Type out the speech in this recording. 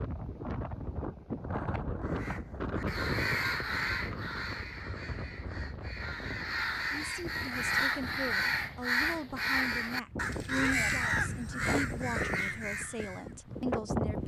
Recently has taken her, a little behind the neck, throwing darts into deep water with her assailant. Angles near